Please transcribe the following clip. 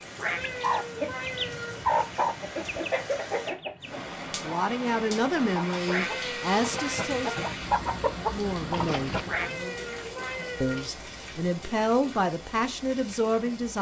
Blotting out another memory, as disclosed more were made. And impelled by the passionate absorbing desire